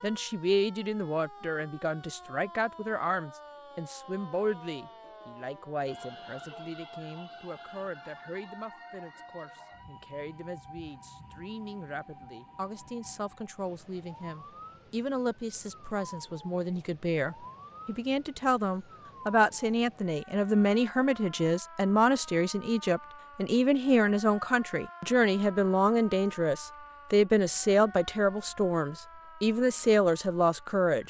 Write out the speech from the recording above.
Then she waded in the water and began to strike out with her arms and swim boldly. Likewise, and presently they came to a current that hurried them off in its course and carried them as weeds, streaming rapidly. Augustine's self-control was leaving him. Even Alypius' presence was more than he could bear. He began to tell them about St. Anthony and of the many hermitages and monasteries in Egypt, and even here in his own country. The journey had been long and dangerous. They had been assailed by terrible storms. Even the sailors had lost courage.